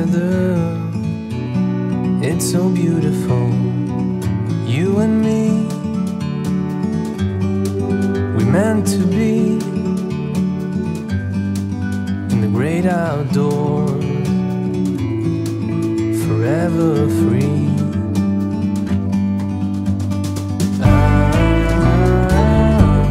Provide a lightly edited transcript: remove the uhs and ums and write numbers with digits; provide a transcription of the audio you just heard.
It's so beautiful, you and me. We meant to be in the great outdoors, forever free.